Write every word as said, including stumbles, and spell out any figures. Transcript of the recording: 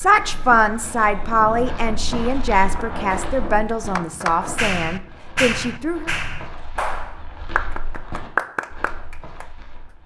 Such fun, sighed Polly, and she and Jasper cast their bundles on the soft sand. Then she threw her